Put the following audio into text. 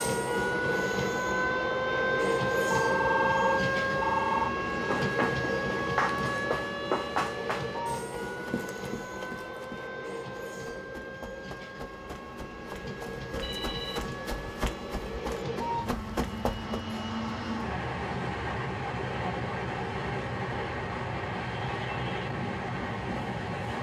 (no speech)